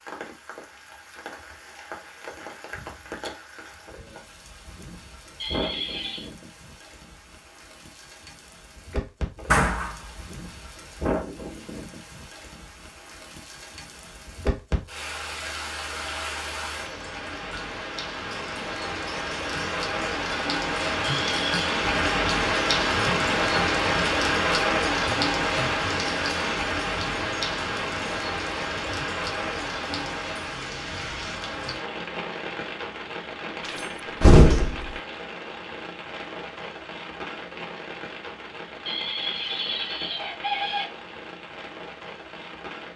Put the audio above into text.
(no speech)